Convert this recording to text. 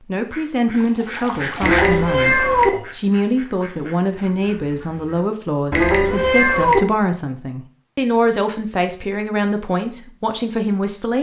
No presentiment of trouble crossed her mind. She merely thought that one of her neighbours on the lower floors had stepped up to borrow something. Nora's elfin face peering around the point, watching for him wistfully.